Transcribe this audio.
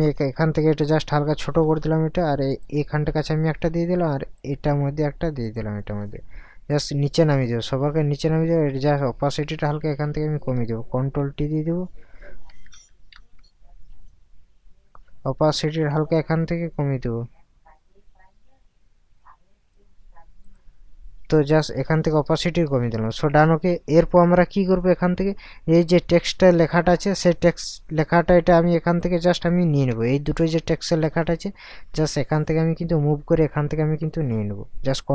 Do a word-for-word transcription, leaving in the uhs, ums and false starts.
এখান থেকে এটা জাস্ট হালকা ছোট করে দিলাম এটা, আর এইখানটার কাছে আমি একটা দিয়ে দিলাম, আর এটার মধ্যে একটা দিয়ে দিলাম, এটার মধ্যে জাস্ট নিচে নামিয়ে দেবো, সবাইকে নিচে নামিয়ে দেবো। এটা জাস্ট অপাসিটিটা হালকা এখান থেকে আমি কমিয়ে দেবো, কন্ট্রোল টি দিয়ে দেবো, অপাসিটির হালকা এখান থেকে কমিয়ে দেবো। তো জাস্ট এখান থেকে অপাসিটি কমিয়ে দিলাম। সো ডান ওকে। এরপর আমরা কি করব, এখান থেকে এই যে টেক্সটের লেখাটা আছে সেই টেক্সট লেখাটা এটা আমি এখান থেকে জাস্ট আমি নিয়ে নেব, এই দুটো যে টেক্সটের লেখাটা আছে জাস্ট এখান থেকে আমি কিন্তু মুভ করে এখান থেকে আমি কিন্তু নিয়ে নেব, জাস্ট